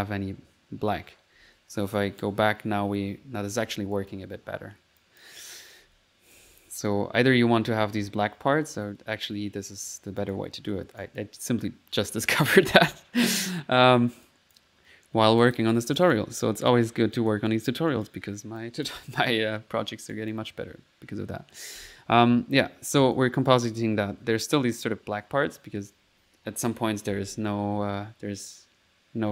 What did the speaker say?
have any black. So if I go back now, now this is actually working a bit better. So either you want to have these black parts, or actually this is the better way to do it. I simply just discovered that while working on this tutorial. So it's always good to work on these tutorials, because my projects are getting much better because of that. Yeah, so we're compositing that. There's still these sort of black parts, because at some points there's no